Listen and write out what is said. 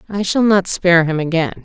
I shall not spare him again.